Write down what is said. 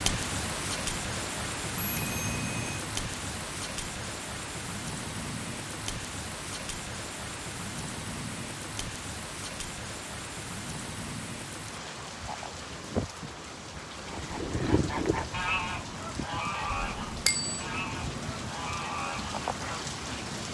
(no speech)